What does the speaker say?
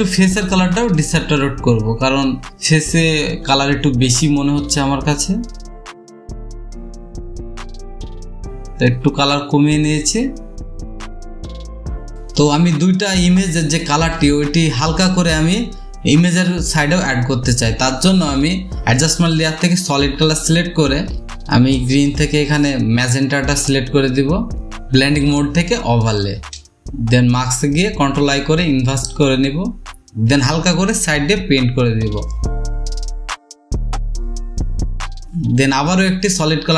ফেসের কালারটাও ডিস্যাচুরেট করব, কারণ ফেসে কালার একটু বেশি মনে হচ্ছে আমার কাছে। তো একটু কালার কমিয়ে নিয়েছি। তো আমি দুইটা ইমেজের যে কালারটি ওইটি হালকা করে আমি ইমেজের সাইডেও অ্যাড করতে চাই। তার জন্য আমি অ্যাডজাস্টমেন্ট লেয়ার থেকে সলিড কালার সিলেক্ট করে আমি গ্রিন থেকে এখানে ম্যাজেন্টাটা সিলেক্ট করে দিব, ব্লেন্ডিং মোড থেকে ওভারলে, দেন মাস্কে গিয়ে কন্ট্রোল আই করে ইনভার্ট করে নিব, দেন হালকা করে সাইড দিয়ে পেইন্ট করে দিব। দেন আবারও একটি সলিড কালার